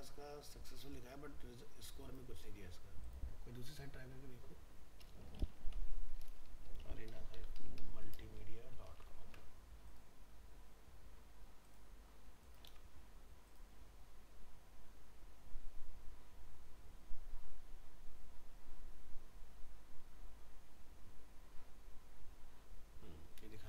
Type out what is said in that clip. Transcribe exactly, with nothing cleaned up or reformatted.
इसका सक्सेसफुल लिखा है बट स्कोर में कुछ नहीं दिया इसका। कोई दूसरी साइट ट्राई करके देखो, अरेना मल्टीमीडिया डॉट कॉम। ये दिखा